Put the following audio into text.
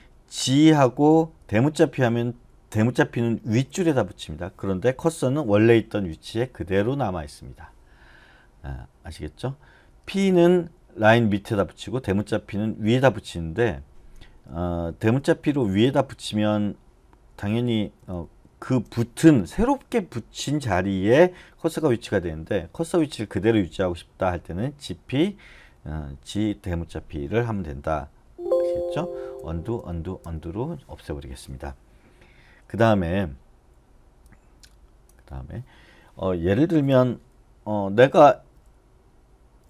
G하고 대문자피하면 대문자피는 윗줄에다 붙입니다. 그런데 커서는 원래 있던 위치에 그대로 남아 있습니다. 아시겠죠? P는 라인 밑에다 붙이고 대문자피는 위에다 붙이는데 대문자피로 위에다 붙이면 당연히 그 새롭게 붙인 자리에 커서가 위치가 되는데 커서 위치를 그대로 유지하고 싶다 할 때는 GP, G 대문자P를 하면 된다. 아시겠죠? 언두로 없애버리겠습니다. 그 다음에 예를 들면 내가